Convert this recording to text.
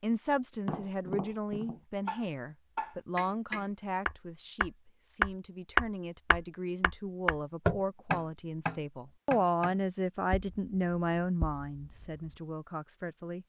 In substance it had originally been hair, but long contact with sheep seemed to be turning it by degrees into wool of a poor quality and staple. "Go on, as if I didn't know my own mind," said Mr. Wilcox fretfully.